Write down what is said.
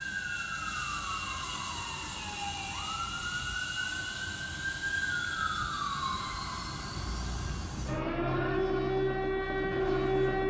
(no speech)